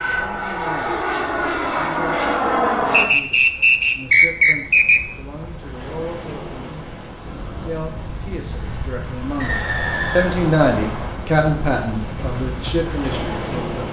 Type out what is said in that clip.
And the ship prince belonging to the royal family sailed Teossos directly among them. In 1790, Captain Patton of the ship industry